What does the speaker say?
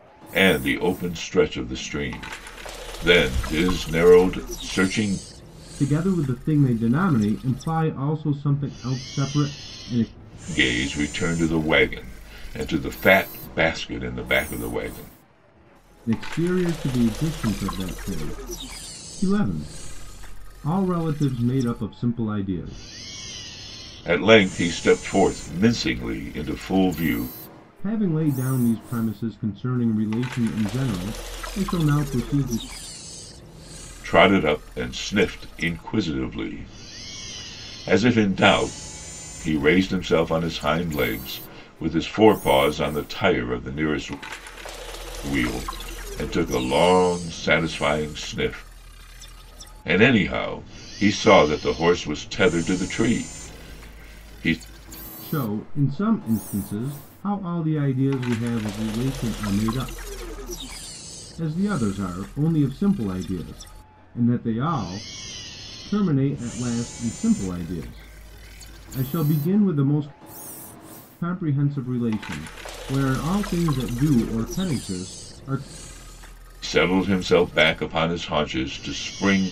and the open stretch of the stream. Then his narrowed, searching together with the thing they denominate imply also something else separate and gaze returned to the wagon and to the fat basket in the back of the wagon. An exterior to the existence of that thing. 11. All relatives made up of simple ideas. At length he stepped forth mincingly into full view. Having laid down these premises concerning relation in general, we shall now proceed to trotted up and sniffed inquisitively. As if in doubt, he raised himself on his hind legs, with his forepaws on the tire of the nearest wheel, and took a long, satisfying sniff. And anyhow, he saw that the horse was tethered to the tree. He show, in some instances, how all the ideas we have of relation are made up, as the others are only of simple ideas, and that they all terminate at last in simple ideas. I shall begin with the most comprehensive relation, wherein all things that do or can exist are settled himself back upon his haunches to spring